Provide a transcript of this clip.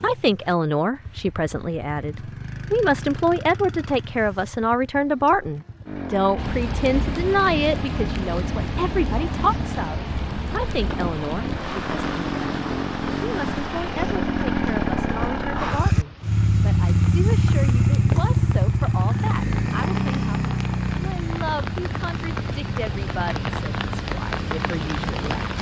I think, Eleanor, she presently added, we must employ Edward to take care of us in our return to Barton. Don't pretend to deny it, because you know it's what everybody talks of. I think, Eleanor, she presently added, we must employ Edward to take care of us in our return to Barton. But I do assure you it was so for all that. I will say how my love, you contradict everybody, said Miss Blythe with her usual laugh.